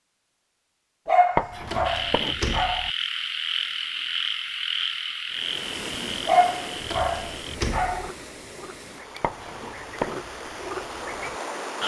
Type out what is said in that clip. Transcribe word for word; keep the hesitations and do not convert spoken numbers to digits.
(no speech)